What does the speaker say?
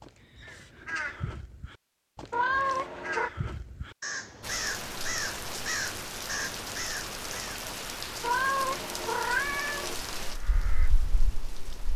(no speech)